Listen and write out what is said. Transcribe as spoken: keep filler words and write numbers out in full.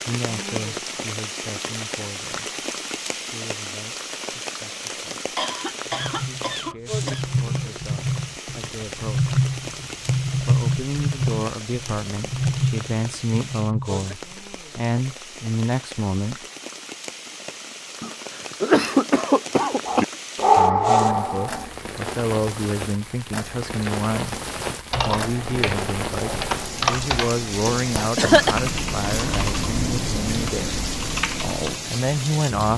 Soon after, he heard scratching in the corridor. She was right to She scarcely supported herself as they approached. Before opening the door of the apartment, she advanced to meet Melancholia, and, in the next moment, a fellow who has been drinking Tuscan wine, while we here have been fighting. Here he was, roaring out in the hottest fire I had seen this many a day. Oh, and then he went off